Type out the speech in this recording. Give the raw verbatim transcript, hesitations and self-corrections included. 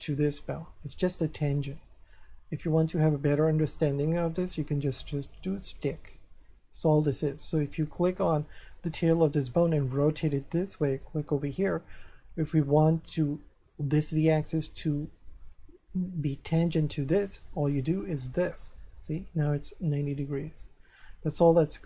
to this bell. It's just a tangent. If you want to have a better understanding of this, you can just, just do a stick. That's all this is. So if you click on the tail of this bone and rotate it this way, click over here. If we want to this z-axis to be tangent to this, all you do is this. See, now it's ninety degrees. That's all that's